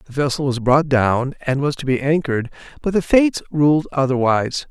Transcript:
The vessel was brought down and was to be anchored, but the fates ruled otherwise.